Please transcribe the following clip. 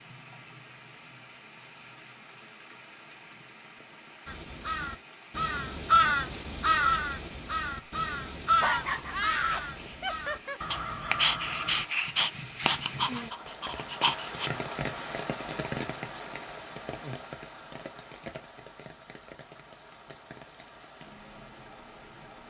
(no speech)